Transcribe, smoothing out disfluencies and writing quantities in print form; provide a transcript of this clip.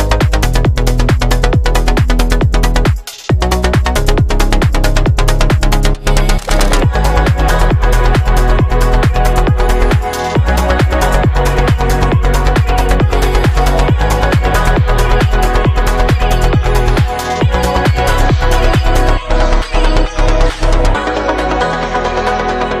(no speech)